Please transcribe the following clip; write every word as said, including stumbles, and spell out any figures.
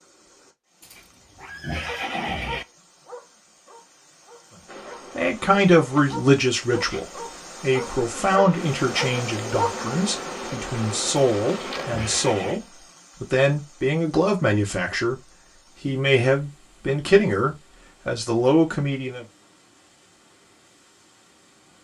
A kind of religious ritual, a profound interchange of doctrines between soul and soul, but then, being a glove manufacturer, he may have been kidding her, as the low comedian of